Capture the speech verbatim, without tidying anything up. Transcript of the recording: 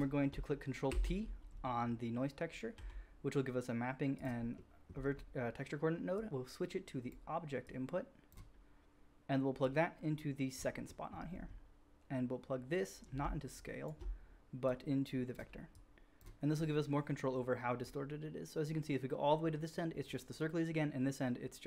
We're going to click Control T on the noise texture, which will give us a mapping and a vert uh, texture coordinate node. We'll switch it to the object input, and we'll plug that into the second spot on here. And we'll plug this not into scale, but into the vector. And this will give us more control over how distorted it is. So as you can see, if we go all the way to this end, it's just the circlies again, and this end, it's just